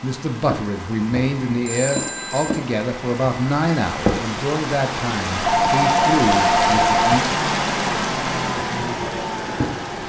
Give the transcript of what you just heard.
Mr. Butteridge remained in the air altogether for about 9 hours, and during that time he flew with the